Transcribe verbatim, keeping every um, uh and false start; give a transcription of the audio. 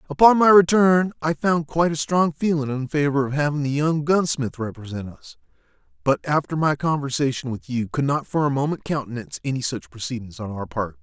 Upon my return, I found quite a strong feeling in favor of having the young gunsmith represent us, but after my conversation with you, could not for a moment countenance any such proceedings on our part.